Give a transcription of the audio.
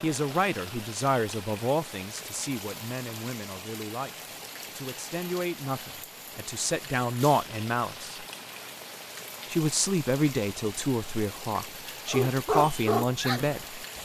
He is a writer who desires above all things to see what men and women are really like, to extenuate nothing, and to set down naught in malice. She would sleep every day till 2 or 3 o'clock. She had her coffee and lunch in bed.